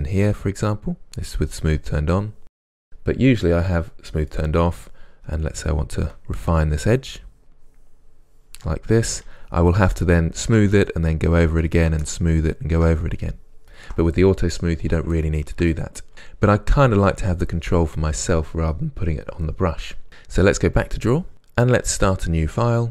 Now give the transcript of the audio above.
here, for example. This is with smooth turned on, but usually I have smooth turned off, and let's say I want to refine this edge like this. I will have to then smooth it and then go over it again and smooth it and go over it again. But with the auto smooth you don't really need to do that. But I kind of like to have the control for myself rather than putting it on the brush. So let's go back to Draw and let's start a new file.